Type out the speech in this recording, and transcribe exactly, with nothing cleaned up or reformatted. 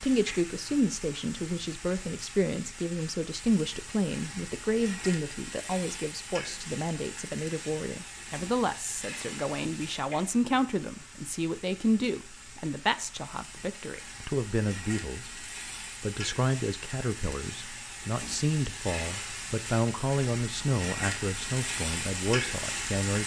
Chingachgook assumed the station to which his birth and experience gave him so distinguished a claim, with the grave dignity that always gives force to the mandates of a native warrior. "Nevertheless," said Sir Gawain, "we shall once encounter them, and see what they can do, and the best shall have the victory." To have been of beetles, but described as caterpillars, not seen to fall, but found crawling on the snow after a snowstorm at Warsaw, January